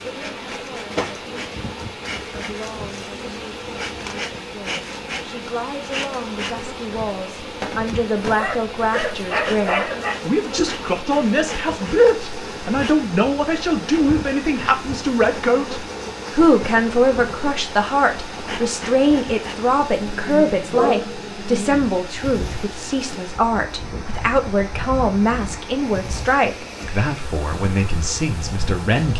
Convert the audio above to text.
She glides along the dusky walls, under the black oak rafters grim. We've just got our nest half built, and I don't know what I shall do if anything happens to Redcoat. Who can forever crush the heart, restrain it throbbing, curb its life, dissemble truth with ceaseless art, with outward calm mask inward strife? That for when they can sings Mr. Wren